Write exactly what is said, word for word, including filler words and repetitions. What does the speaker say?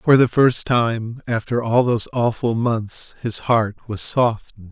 For the first time, after all those awful months, his heart was softened.